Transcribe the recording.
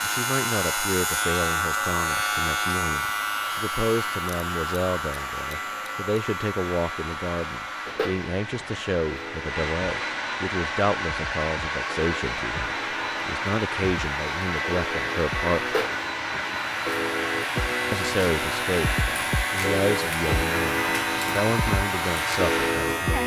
She might not appear to fail in her promise the next morning. She proposed to Mademoiselle Danglars that they should take a walk in the garden, being anxious to show that the delay, which was doubtless a cause of vexation to her, was not occasioned by any neglect on her part. Necessary to state, in the eyes of the young man, Valentine did not suffer by